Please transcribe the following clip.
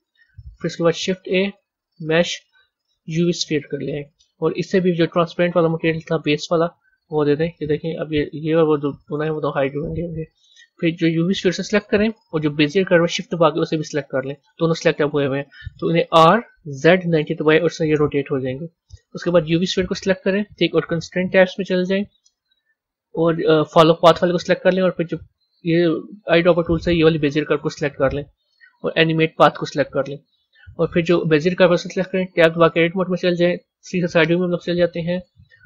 फिर इसके बाद शिफ्ट ए मैश यूवी स्फीयर कर ले और इससे भी जो ट्रांसपेरेंट वाला मटेरियल था बेस वाला वो दे दें। ये देखें अब ये और वो दोनों है वो दो हाइड होंगे। फिर जो यूवी स्फीयर से सिलेक्ट करें और जो बेजियर कर्व शिफ्ट दबा के उसे भी सिलेक्ट कर लें, दोनों सिलेक्ट अब हुए हुए हैं तो इन्हें RZ 90 दबाए और से ये रोटेट हो जाएंगे। उसके बाद यूवी स्फीयर को सिलेक्ट करें, ठीक और कंस्ट्रेंट टैब्स में चले जाएं और फॉलो पाथ वाले को सिलेक्ट कर लें और फिर जो ये आई ड्रॉपर टूल से ये वाली बेजियर कर्व को सिलेक्ट कर लें और एनिमेट पाथ को सिलेक्ट कर लें और फिर जो बेजियर कर्व से सिलेक्ट करें, टैब दबा के एडिट मोड में चल जाए, सीधा साइड व्यू में हम लोग चल जाते हैं